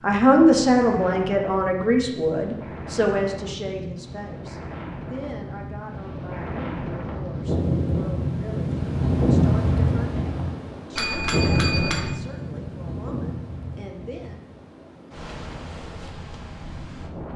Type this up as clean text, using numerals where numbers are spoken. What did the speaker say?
I hung the saddle blanket on a greasewood so as to shade his face. Then I got on my horse and started to hunt. She looked at me certainly for a moment, and then